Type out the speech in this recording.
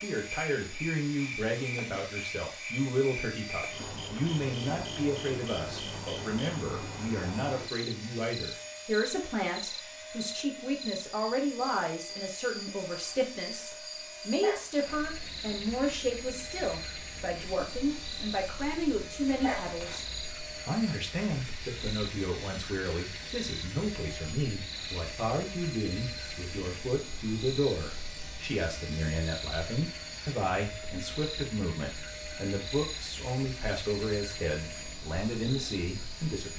We are tired of hearing you bragging about yourself, you little turkey cock. You may not be afraid of us, but remember, we are not afraid of you either. Here is a plant whose chief weakness already lies in a certain overstiffness, made stiffer and more shapeless still by dwarfing and by cramming with too many petals. I understand, said Pinocchio once wearily. This is no place for me. What are you doing with your foot through the door? She asked the marionette, laughing. Of eye and swift of movement, and the books only passed over his head, landed in the sea, and disappeared.